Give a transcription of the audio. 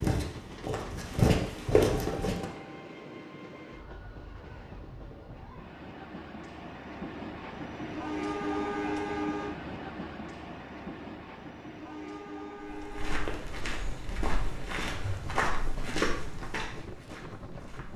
(no speech)